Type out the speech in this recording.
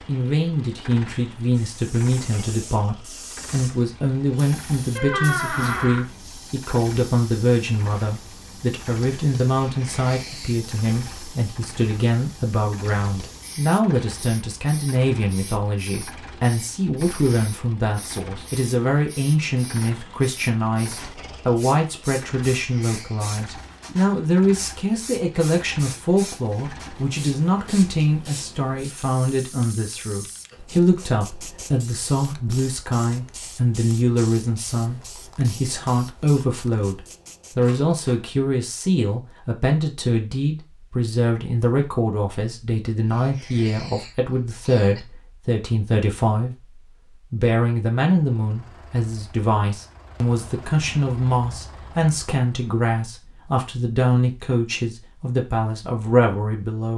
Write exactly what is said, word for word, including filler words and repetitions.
In vain did he entreat Venus to permit him to depart, and it was only when, in the bitterness of his grief, he called upon the Virgin Mother, that a rift in the mountain-side appeared to him, and he stood again above ground. Now let us turn to Scandinavian mythology, and see what we learn from that source. It is a very ancient myth Christianized, a widespread tradition localized. Now, there is scarcely a collection of folklore which does not contain a story founded on this root. He looked up at the soft blue sky and the newly risen sun, and his heart overflowed. There is also a curious seal appended to a deed preserved in the Record Office dated the ninth year of Edward the Third, thirteen thirty-five, bearing the man in the moon as its device, and was the cushion of moss and scanty grass after the downy couches of the palace of revelry below.